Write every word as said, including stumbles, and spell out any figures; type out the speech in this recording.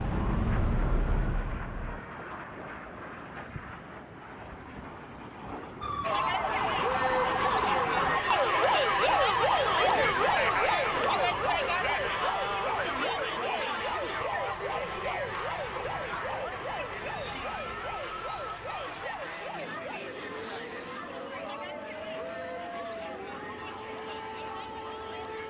(no speech)